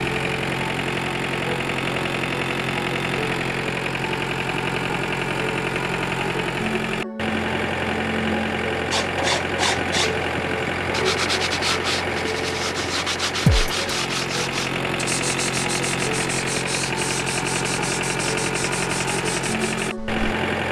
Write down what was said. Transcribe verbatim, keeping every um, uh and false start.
(no speech)